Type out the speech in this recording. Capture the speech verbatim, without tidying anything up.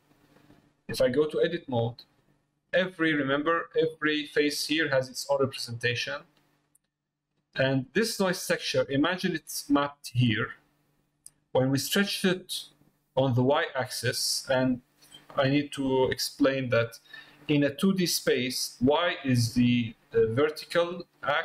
If I go to edit mode, every, remember, every face here has its own representation. And this noise texture, imagine it's mapped here. When we stretch it on the y-axis, and I need to explain that in a two D space, y is the uh, vertical axis,